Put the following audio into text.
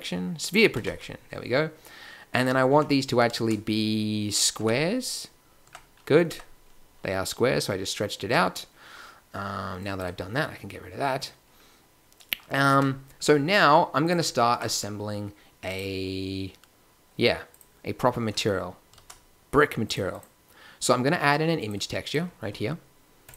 sphere projection. There we go. And then I want these to actually be squares. Good. They are squares, so I just stretched it out. Now that I've done that, I can get rid of that. So now I'm going to start assembling a proper material, brick material. So I'm going to add in an image texture right here.